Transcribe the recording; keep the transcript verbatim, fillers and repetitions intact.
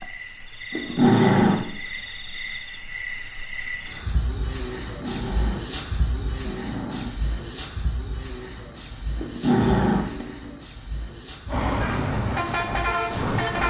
(no speech)